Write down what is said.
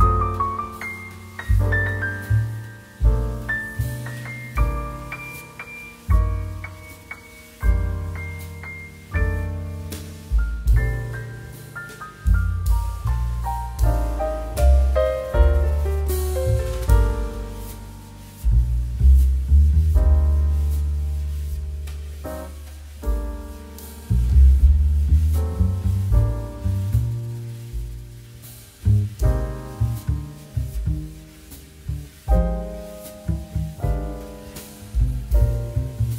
(no speech)